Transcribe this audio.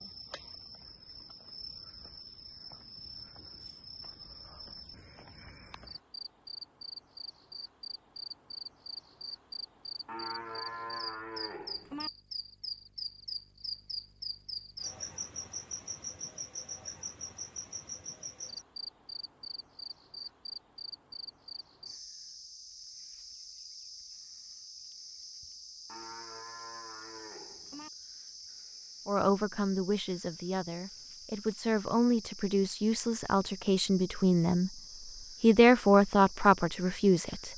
or overcome the wishes of the other, it would serve only to produce useless altercation between them. He therefore thought proper to refuse it.